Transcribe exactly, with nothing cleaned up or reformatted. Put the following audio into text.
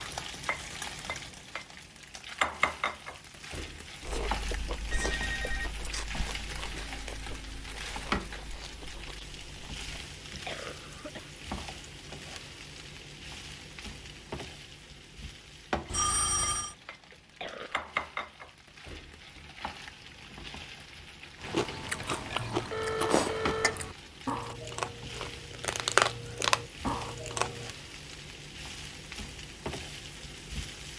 (no speech)